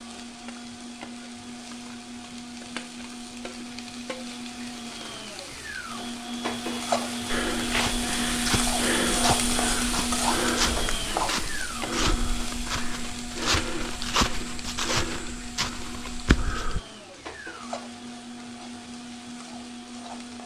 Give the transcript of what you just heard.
(no speech)